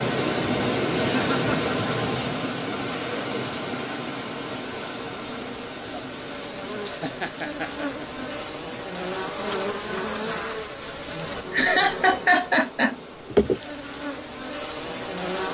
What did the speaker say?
(no speech)